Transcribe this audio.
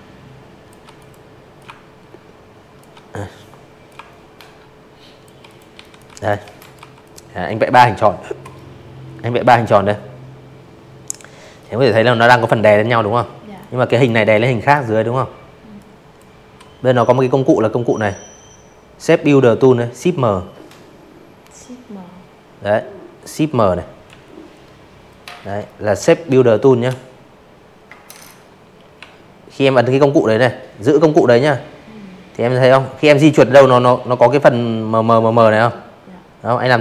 Đây. Anh vẽ 3 hình tròn. Anh vẽ 3 hình tròn đây. Em có thể thấy là nó đang có phần đè lên nhau đúng không? Nhưng mà cái hình này đè lên hình khác dưới đúng không? Đây nó có một cái công cụ là công cụ này. Shape Builder Tool này, Shift M. Đấy, Shift M này. Đấy, là Shape Builder Tool nhá. Khi em ấn cái công cụ đấy này, giữ công cụ đấy nhá. Thì em thấy không? Khi em di chuyển đâu nó có cái phần mờ này không? Đó, anh làm